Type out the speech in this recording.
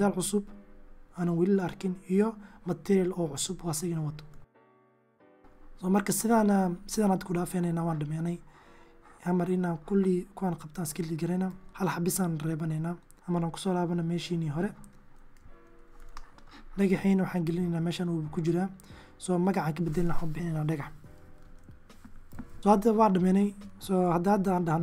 cusub ana wili la arkin iyo material oo cusub waasagina wato soo marka sidaan aad ku dhaafeenayna waan dhameynay amarina kulli kuwan qabtaan skill gareyna hal xabisaan reebanayna amana ku soo laabana meeshiini hore dhagaxayna waxaan gelinaynaa meeshan uu ku jiraa soo magaca ka bedelna xubinayna dhagax soo hadda waa dhameynay soo hadda aan